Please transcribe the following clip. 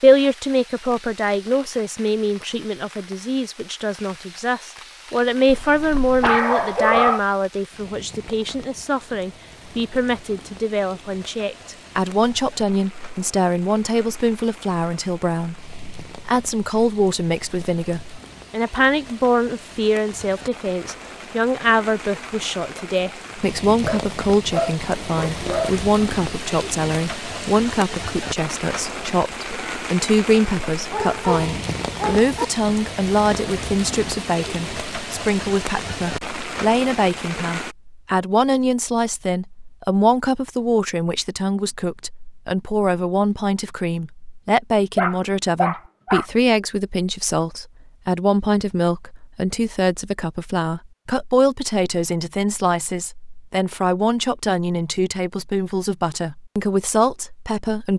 Failure to make a proper diagnosis may mean treatment of a disease which does not exist, or it may furthermore mean that the dire malady from which the patient is suffering be permitted to develop unchecked. Add 1 chopped onion and stir in 1 tablespoonful of flour until brown. Add some cold water mixed with vinegar. In a panic born of fear and self-defence, young Averbuch was shot to death. Mix 1 cup of cold chicken cut fine with 1 cup of chopped celery, 1 cup of cooked chestnuts, chopped, and 2 green peppers, cut fine. Remove the tongue and lard it with thin strips of bacon. Sprinkle with paprika. Lay in a baking pan. Add 1 onion sliced thin and 1 cup of the water in which the tongue was cooked, and pour over 1 pint of cream. Let bake in a moderate oven. Beat 3 eggs with a pinch of salt. Add 1 pint of milk and 2/3 of a cup of flour. Cut boiled potatoes into thin slices. Then fry 1 chopped onion in 2 tablespoonfuls of butter. Sprinkle with salt, pepper and